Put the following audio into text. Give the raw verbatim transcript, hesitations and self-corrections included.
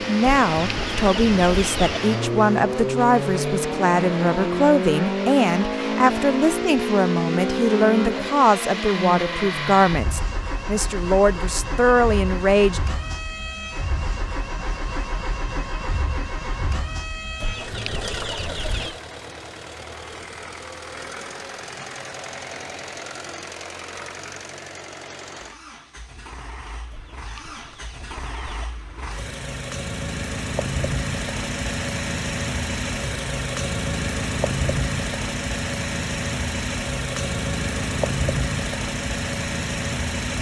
Now, Toby noticed that each one of the drivers was clad in rubber clothing, and after listening for a moment, he learned the cause of their waterproof garments. Mister Lord was thoroughly enraged.